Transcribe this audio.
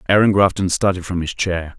Aaron Grafton started from his chair.